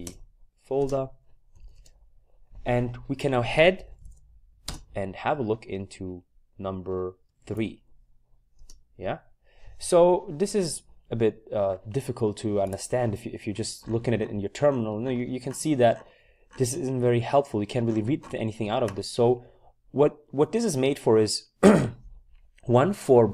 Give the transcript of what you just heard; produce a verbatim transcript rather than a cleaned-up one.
folder. And we can now head and have a look into number three. Yeah. So this is a bit uh, difficult to understand if, you, if you're just looking at it in your terminal. No, you, you can see that this isn't very helpful. You can't really read anything out of this. So what, what this is made for is one, for